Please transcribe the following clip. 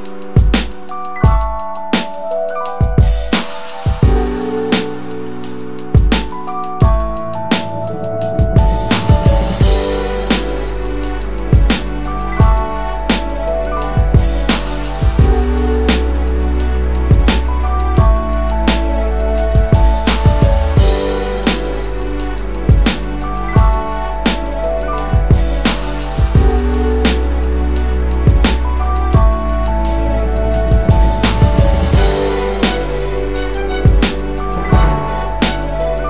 (no speech)